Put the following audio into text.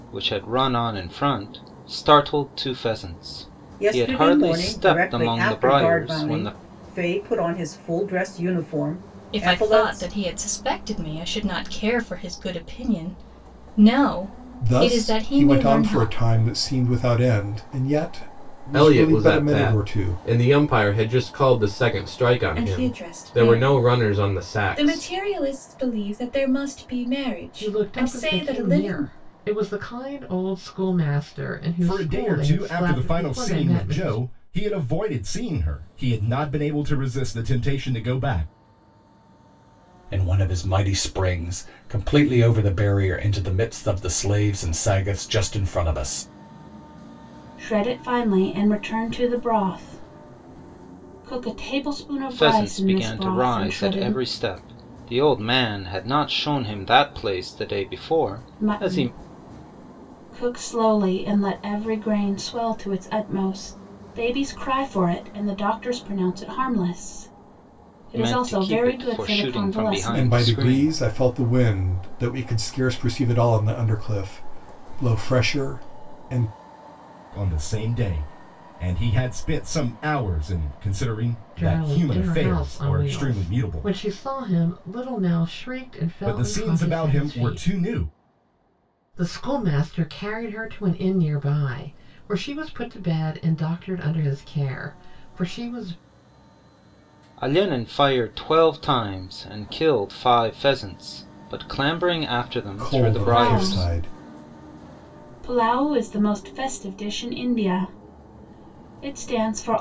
which had run on in front, startled 2 pheasants. He had hardly stepped among the briars when the Faye put on his full-dress uniform. If I thought that he had suspected me, I should not care for his good opinion. No, it is that he went on for a time that seemed without end, and yet Elliot was at bat, and the umpire had just called the second strike on him. There were no runners on the sacks. The materialists believe that there must be marriage. He looked up and say that a living... It was the kind old schoolmaster in whose for a day or two after the final scene with Joe, he had avoided seeing her. He had not been able to resist the temptation to go back. In one of his mighty springs, completely over the barrier into the midst of the slaves and Sagoths just in front of us. Shred it finely and return to the broth. Cook a tablespoon of rice in this broth. Pheasants began to rise at every step. The old man had not shown him that place the day before, as he... Cook slowly and let every grain swell to its utmost. Babies cry for it, and the doctors pronounce it harmless. It is also very good for the convalescent. And by degrees I felt the wind, that we could scarce perceive it all on the undercliff, blow fresher and... On the same day, and he had spent some hours in considering that human affairs are extremely mutable. When she saw him, little Nell shrieked and fell. But the scenes about him were too new. The schoolmaster carried her to an inn nearby, where she was put to bed and doctored under his care, for she was... Olenin fired 12 times and killed 5 pheasants, but clambering after them through the briars. Palau is the most festive dish in India. It stands for